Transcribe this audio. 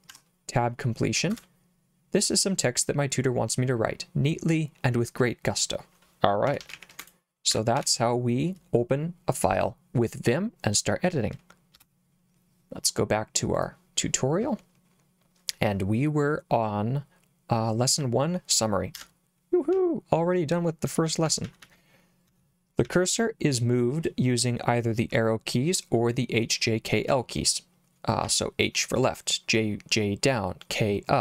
Tab completion. This is some text that my tutor wants me to write, neatly and with great gusto. All right. So that's how we open a file with Vim and start editing. Let's go back to our tutorial. And we were on lesson 1 summary. Woohoo! Already done with the first lesson. The cursor is moved using either the arrow keys or the H, J, K, L keys. So H for left, J down, K up.